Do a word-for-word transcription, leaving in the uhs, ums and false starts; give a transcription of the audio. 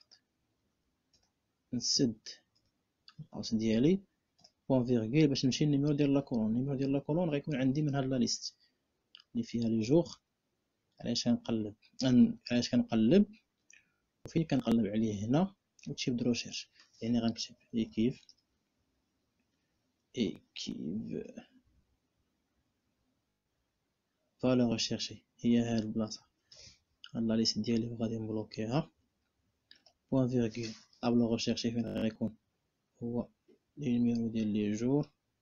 نسد القوس ديالي بوان فيرغول باش نمشي للنيميرو ديال لاكولون. النيميرو ديال لاكولون غيكون عندي من هاد لا ليست اللي فيها لي جوغ. علاش كنقلب علاش كنقلب وفين كنقلب عليه هنا وتشيب دو روشيرش، يعني غنكتب ايكيف ايكيف فالور ريشيرشي هي هاد البلاصه. هاد لا ليست ديالي غادي نبلوكيها بوان فيرغول ابلو ريشيرشي فين غيكون هو لي نيميرو ديال لي جور